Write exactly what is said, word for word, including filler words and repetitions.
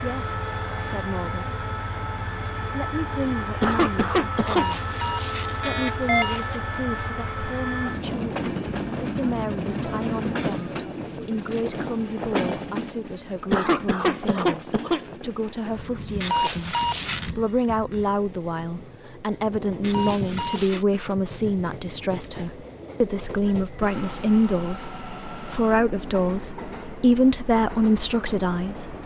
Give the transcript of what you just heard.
"Yet," said Morgoth, "let me bring you what money you can spare. Let me bring you a little food for that poor man's children Sister Mary was tying on her bonnet in great clumsy bows as suited her great clumsy fingers, to go to her fustian cutting, blubbering out loud the while, and evidently longing to be away from a scene that distressed her. With this gleam of brightness indoors, for out of doors, even to their uninstructed eyes,